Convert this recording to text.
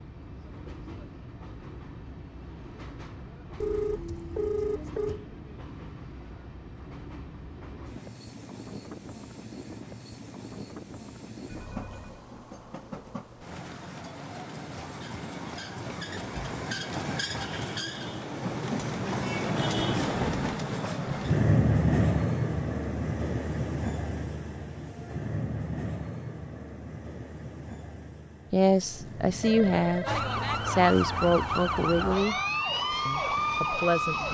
Yes, I see you have, sadly spoke Uncle Wiggily. A pleasant